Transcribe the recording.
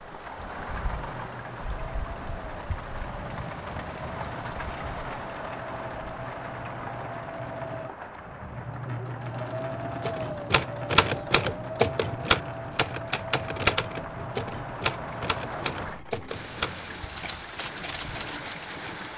(no speech)